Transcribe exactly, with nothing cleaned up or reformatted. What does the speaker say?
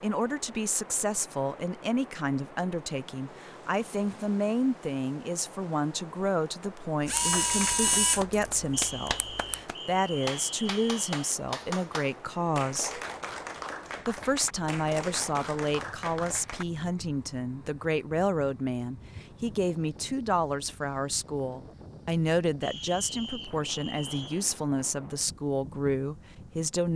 In order to be successful in any kind of undertaking, I think the main thing is for one to grow to the point where he completely forgets himself. That is, to lose himself in a great cause. The first time I ever saw the late Collis P. Huntington, the great railroad man, he gave me two dollars for our school. I noted that just in proportion as the usefulness of the school grew, his donation